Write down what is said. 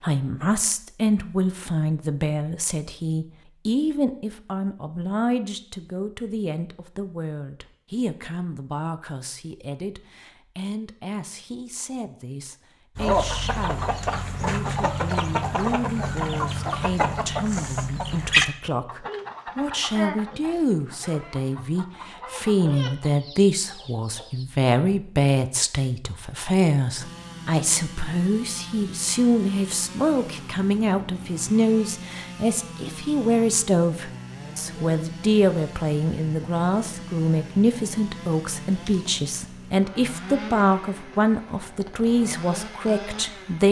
"I must and will find the bell," said he, "even if I'm obliged to go to the end of the world. Here come the Barkers," he added, and as he said this, a shout notably all the balls came tumbling into the clock. "What shall we do?" said Davy, feeling that this was a very bad state of affairs. "I suppose he'll soon have smoke coming out of his nose as if he were a stove." Where the deer were playing in the grass grew magnificent oaks and beeches, and if the bark of one of the trees was cracked, they